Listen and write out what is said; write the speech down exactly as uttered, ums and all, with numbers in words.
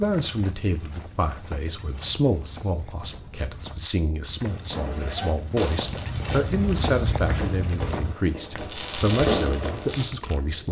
Rose from the table to the fireplace, where the smallest of all possible kettles was singing a small song in a small voice. Her inward satisfaction evidently increased, so much so, indeed, that Missus Cornby smiled.